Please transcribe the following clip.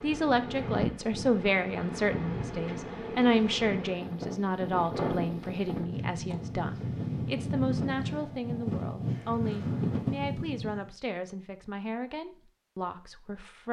These electric lights are so very uncertain these days, and I am sure James is not at all to blame for hitting me as he has done. It's the most natural thing in the world, only, may I please run upstairs and fix my hair again? Locks were